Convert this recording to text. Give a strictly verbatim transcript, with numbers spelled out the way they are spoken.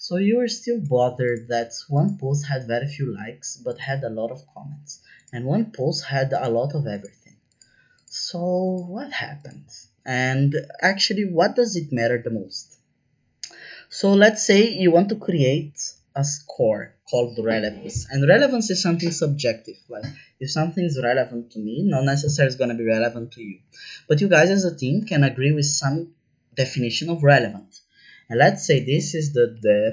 So you are still bothered that one post had very few likes but had a lot of comments, and one post had a lot of everything. So what happened? And actually, what does it matter the most? So let's say you want to create a score called relevance, and relevance is something subjective. Like if something is relevant to me, not necessarily it's going to be relevant to you, but you guys as a team can agree with some definition of relevant. And let's say this is the depth